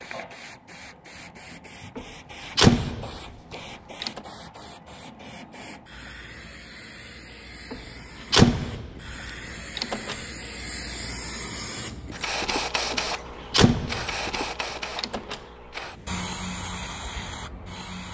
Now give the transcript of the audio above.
(no speech)